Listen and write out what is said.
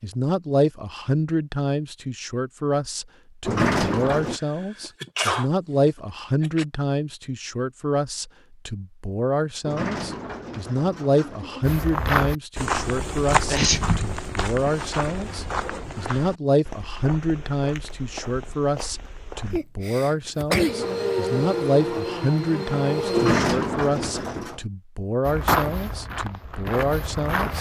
Is not life 100 times too short for us to bore ourselves? Is not life 100 times too short for us to bore ourselves? Is not life 100 times too short for us to bore ourselves? Is not life 100 times too short for us to bore ourselves? Is not life 100 times too short for us to bore ourselves? To bore ourselves?